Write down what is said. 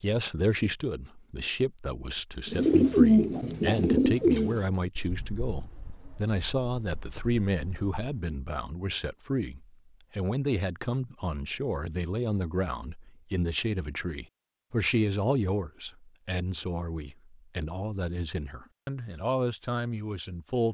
Yes, there she stood, the ship that was to set me free, and to take me where I might choose to go. Then I saw that the 3 men who had been bound were set free, and when they had come on shore they lay on the ground in the shade of a tree. For she is all yours, and so are we, and all that is in her. And all this time he was in full